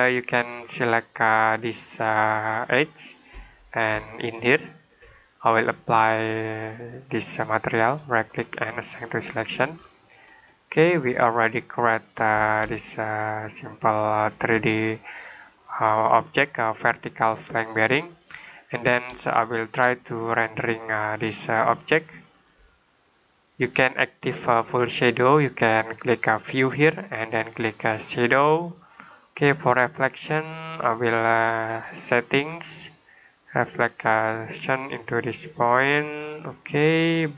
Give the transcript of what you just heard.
you can select this edge, and in here I will apply this material. Right click and assign to selection. Okay, we already create this simple 3D object, vertical flank bearing, and then I will try to rendering this object. You can active full shadow. You can click view here and then click shadow. Okay, for reflection I will settings, reflection into this point. Okay,